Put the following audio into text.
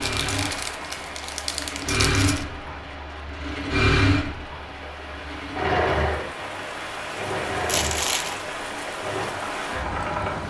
(no speech)